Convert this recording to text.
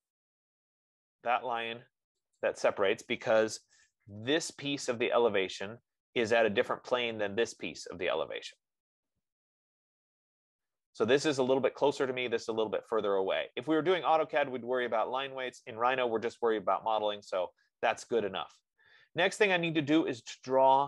that line that separates, because this piece of the elevation is at a different plane than this piece of the elevation. So this is a little bit closer to me, this is a little bit further away. If we were doing AutoCAD, we'd worry about line weights. In Rhino, we're just worried about modeling, so that's good enough. Next thing I need to do is to draw